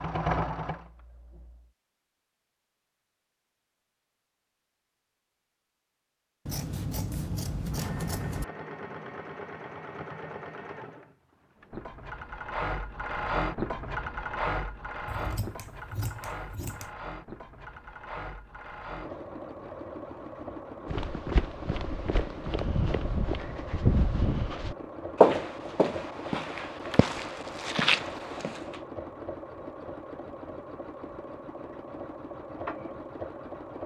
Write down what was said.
(no speech)